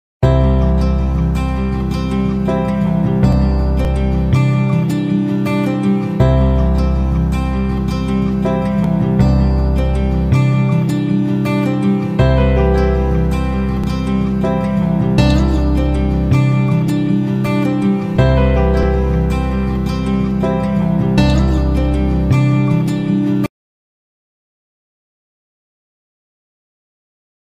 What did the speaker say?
(no speech)